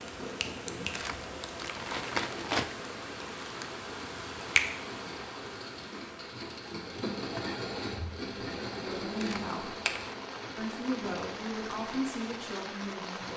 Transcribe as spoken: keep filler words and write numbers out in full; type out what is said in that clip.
Learning about. Once in the row, we would often see the children reading a book.